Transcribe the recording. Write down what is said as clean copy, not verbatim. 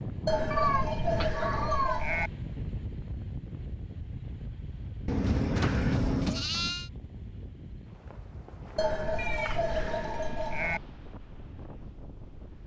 (no speech)